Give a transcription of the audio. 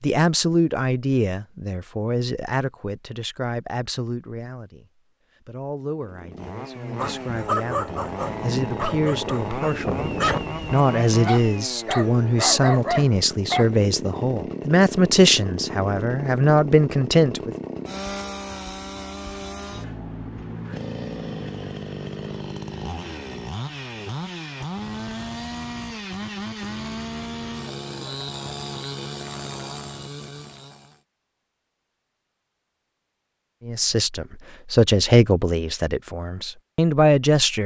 The absolute idea, therefore, is adequate to describe absolute reality, but all lower ideas only describe reality as it appears to a partial one, not as it is to one who simultaneously surveys the whole. The mathematicians, however, have not been content with system, such as Hegel believes that it forms. By a gesture,